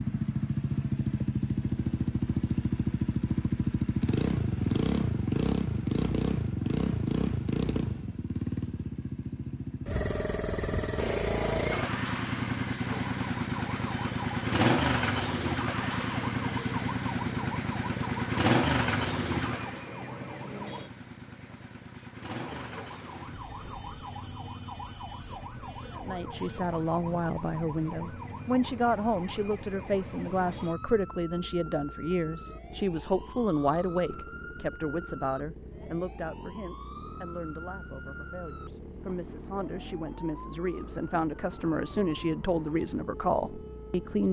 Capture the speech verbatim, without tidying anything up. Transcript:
Night she sat a long while by her window. When she got home, she looked at her face in the glass more critically than she had done for years. She was hopeful and wide awake, kept her wits about her, and looked out for hints, and learned to laugh over her failures. From Missus Saunders she went to Missus Reeves, and found a customer as soon as she had told the reason of her call. He cleaned